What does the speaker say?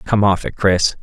Come off it, Chris.